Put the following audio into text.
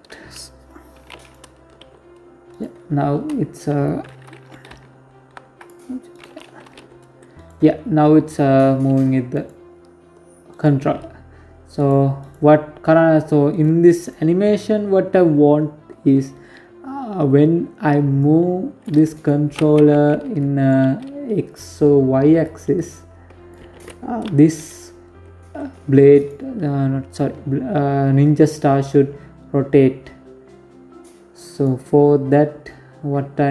Yeah, now it's moving with the control. So in this animation, what I want is when I move this controller in X or Y axis, this blade Ninja Star should rotate. So for that, what